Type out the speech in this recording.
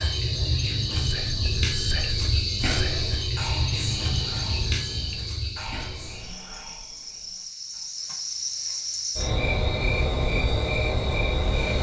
(no speech)